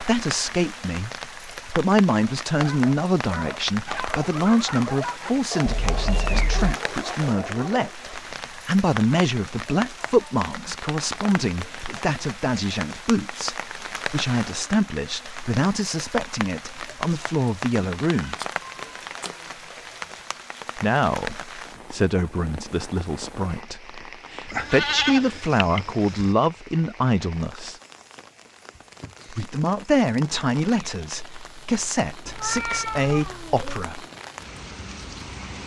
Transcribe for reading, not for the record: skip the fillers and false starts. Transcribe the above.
That escaped me, but my mind was turned in another direction by the large number of false indications of his track which the murderer left, and by the measure of the black footmarks corresponding with that of d'Adzijan's boots, which I had established, without his suspecting it, on the floor of the Yellow Room. "Now," said Oberon to this little sprite, "fetch me the flower called Love in Idleness." "Read the mark there in tiny letters. Cassette 6A Opera."